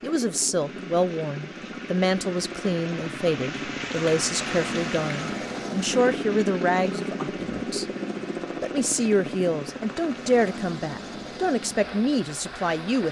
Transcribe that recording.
It was of silk, well worn. The mantle was clean and faded, the laces carefully darned. In short, here were the rags of opulence. "Let me see your heels, and don't dare to come back. Don't expect me to supply you with